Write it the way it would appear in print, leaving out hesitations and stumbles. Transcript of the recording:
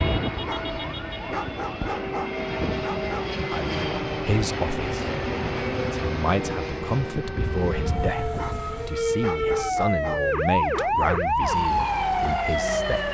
His office, that he might have the comfort before his death to see his son-in-law made Grand Vizier in his stead.